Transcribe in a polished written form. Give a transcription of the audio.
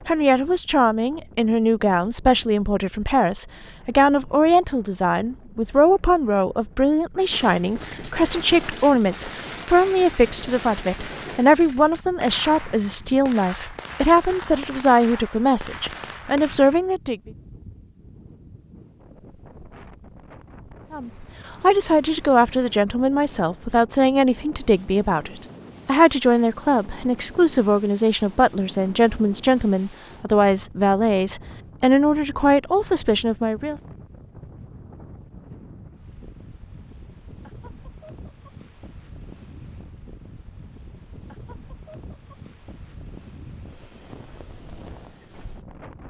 Henrietta was charming in her new gown, specially imported from Paris, a gown of oriental design, with row upon row of brilliantly shining, crescent-shaped ornaments firmly affixed to the front of it, and every one of them as sharp as a steel knife. It happened that it was I who took the message, and observing that Digby I decided to go after the gentleman myself without saying anything to Digby about it. I had to join their club, an exclusive organization of butlers and gentlemen's gentlemen, otherwise valets, and in order to quiet all suspicion of my real...